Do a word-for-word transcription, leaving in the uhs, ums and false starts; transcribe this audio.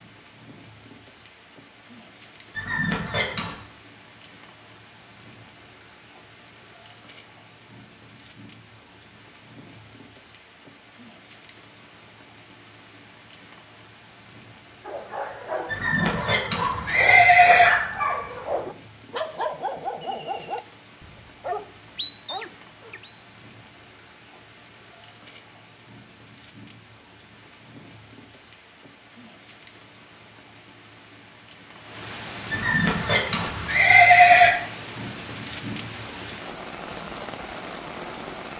(no speech)